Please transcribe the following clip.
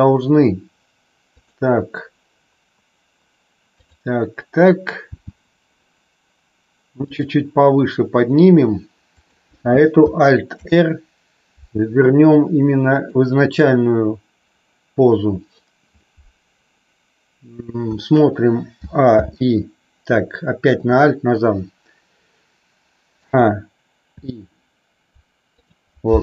должны. Так. Ну, чуть-чуть повыше поднимем. А эту Alt-R вернем именно в изначальную позу. Смотрим и. Так, опять на Alt нажал. И.